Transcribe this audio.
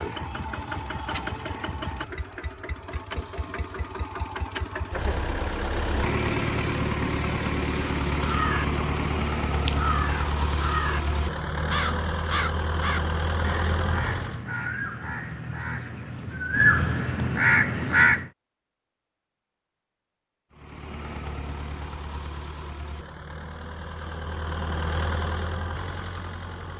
(no speech)